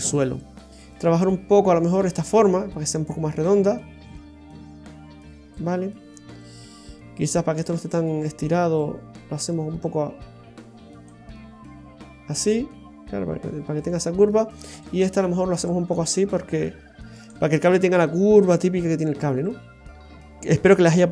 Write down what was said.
suelo. Trabajar un poco a lo mejor esta forma, para que sea un poco más redonda. Vale. Quizás para que esto no esté tan estirado, lo hacemos un poco así. Claro, para que tenga esa curva. Y esta a lo mejor lo hacemos un poco así, porque para que el cable tenga la curva típica que tiene el cable, ¿no? Espero que les haya